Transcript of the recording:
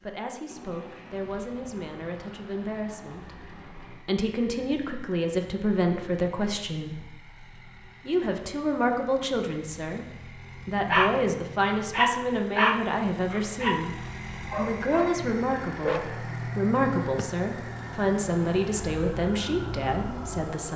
But as he spoke there was in his manner a touch of embarrassment, and he continued quickly as if to prevent further question. "You have two remarkable children, sir. That boy is the finest specimen of manhood I have ever seen, and the girl is remarkable, sir." "Find somebody to stay with them sheep, Dad," said the son.